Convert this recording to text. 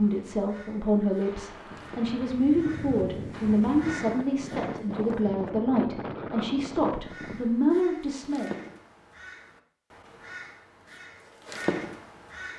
itself upon her lips, and she was moving forward when the man suddenly stepped into the glare of the light, and she stopped with a murmur of dismay.